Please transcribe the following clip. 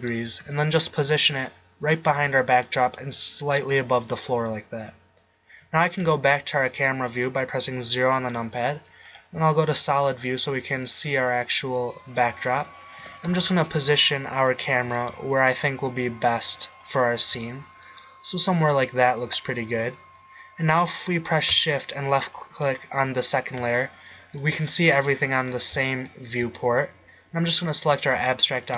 degrees, and then just position it right behind our backdrop and slightly above the floor like that. Now I can go back to our camera view by pressing 0 on the numpad, and I'll go to solid view so we can see our actual backdrop. I'm just going to position our camera where I think will be best for our scene. So somewhere like that looks pretty good. And now if we press shift and left click on the second layer, we can see everything on the same viewport. I'm just going to select our abstract